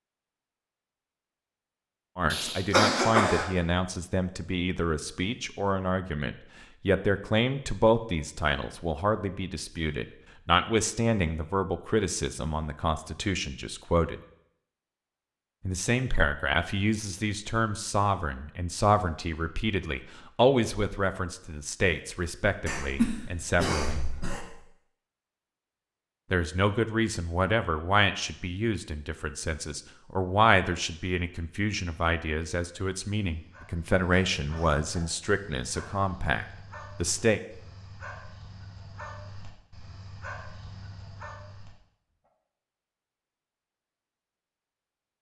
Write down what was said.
remarks, I do not find that he announces them to be either a speech or an argument, yet their claim to both these titles will hardly be disputed, notwithstanding the verbal criticism on the Constitution just quoted. In the same paragraph, he uses these terms sovereign and sovereignty repeatedly, always with reference to the states, respectively and separately. There is no good reason whatever why it should be used in different senses, or why there should be any confusion of ideas as to its meaning. The Confederation was, in strictness, a compact. The state